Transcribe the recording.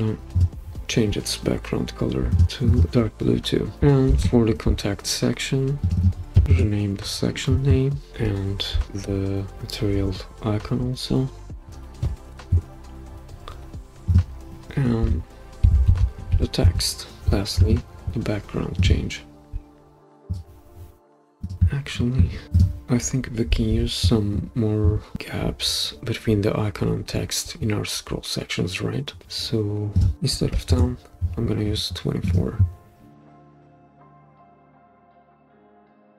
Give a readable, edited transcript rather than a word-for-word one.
change its background color to dark blue too. And for the contact section, rename the section name and the material icon also. And the text. Lastly, the background change. Actually, I think we can use some more gaps between the icon and text in our scroll sections, right? So instead of 10, I'm gonna use 24.